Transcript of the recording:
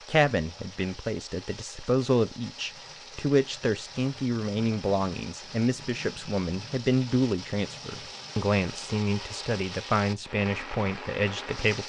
cabin had been placed at the disposal of each, to which their scanty remaining belongings and Miss Bishop's woman had been duly transferred. A glance seeming to study the fine Spanish point that edged the tablecloth